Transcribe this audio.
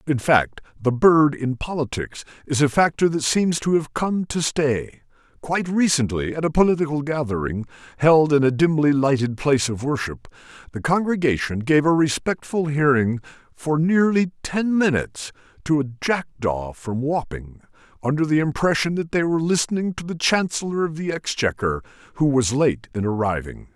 In fact, the bird in politics is a factor that seems to have come to stay. Quite recently, at a political gathering held in a dimly lighted place of worship, the congregation gave a respectful hearing for nearly 10 minutes to a jackdaw from Wapping, under the impression that they were listening to the Chancellor of the Exchequer, who was late in arriving.